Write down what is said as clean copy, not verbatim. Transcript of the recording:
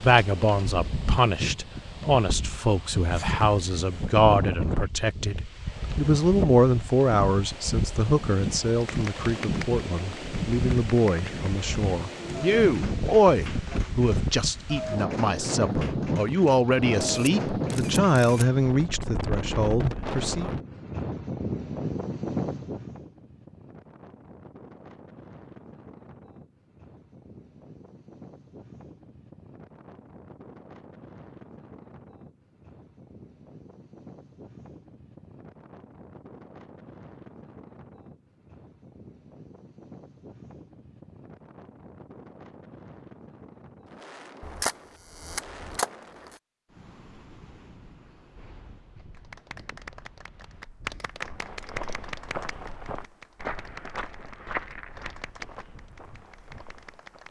Vagabonds are punished. Honest folks who have houses are guarded and protected. It was little more than 4 hours since the hooker had sailed from the creek of Portland, leaving the boy on the shore. You, boy, who have just eaten up my supper, are you already asleep? The child, having reached the threshold, perceived